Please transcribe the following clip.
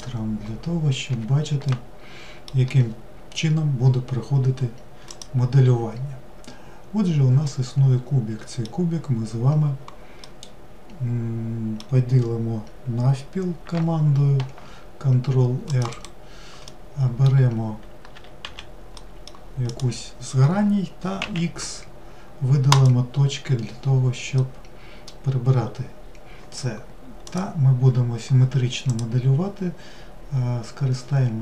Екран для того, щоб бачити, яким чином буде проходити моделювання. Отже, у нас існує кубик. Цей кубик ми з вами поділимо навпіл командою Ctrl-R, беремо якусь з граней та X видалимо точки для того, щоб прибирати це. Та ми будемо симетрично моделювати, скористаємо